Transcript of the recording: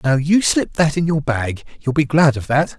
Now you slip that in your bag. You'll be glad of that.